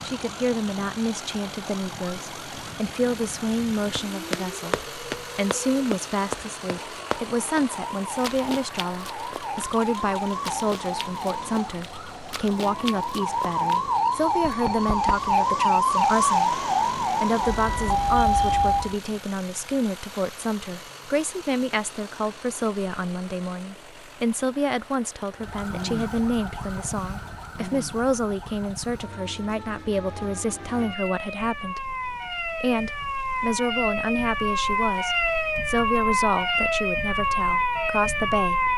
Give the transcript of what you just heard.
She could hear the monotonous chant of the Negroes, and feel the swaying motion of the vessel, and soon was fast asleep. It was sunset when Sylvia and Estralla, escorted by one of the soldiers from Fort Sumter, came walking up East Battery. Sylvia heard the men talking of the Charleston arsenal, and of the boxes of arms which were to be taken on the schooner to Fort Sumter. Grace and Mammy Esther called for Sylvia on Monday morning, and Sylvia at once told her friend that she had been named from the song. If Miss Rosalie came in search of her, she might not be able to resist telling her what had happened. And, miserable and unhappy as she was, Sylvia resolved that she would never tell. Across the bay,